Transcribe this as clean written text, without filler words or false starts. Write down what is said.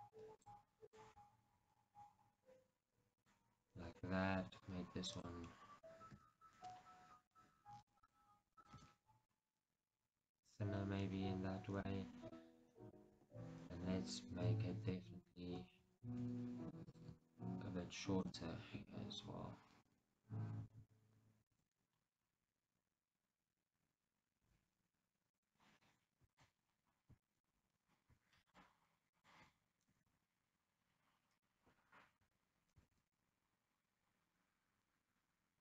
like that. Make this one similar maybe in that way, and let's make it definitely a bit shorter as well.